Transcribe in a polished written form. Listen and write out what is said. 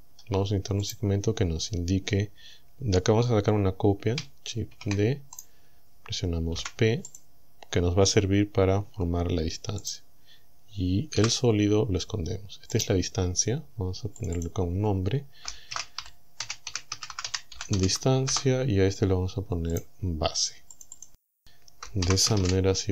vamos a necesitar un segmento que nos indique, de acá vamos a sacar una copia, Shift D, presionamos P, que nos va a servir para formar la distancia. Y el sólido lo escondemos. Esta es la distancia, vamos a ponerle acá un nombre, distancia, y a este le vamos a poner base. De esa manera así